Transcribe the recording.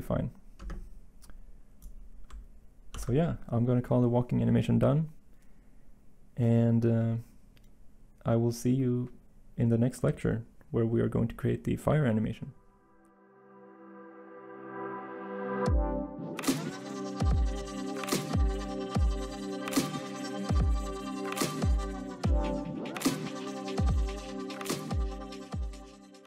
fine. So yeah, I'm going to call the walking animation done, and I will see you in the next lecture where we are going to create the fire animation.